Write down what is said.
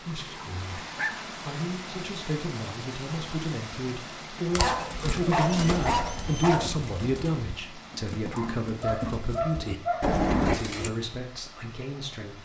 Finding such a state of mind that I must put an end to it, or else I shall be going mad and doing somebody a damage. To have yet recovered their proper beauty, but in other respects I gained strength